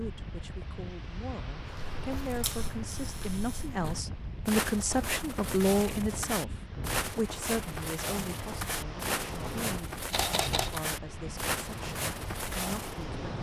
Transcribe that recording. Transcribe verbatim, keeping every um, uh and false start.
good, which we call moral, can therefore consist in nothing else than the conception of law in itself, which certainly is only possible in a rational being, as far as this conception cannot be